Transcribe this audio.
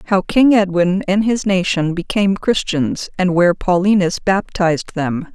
How King Edwin and his nation became Christians, and where Paulinus baptized them.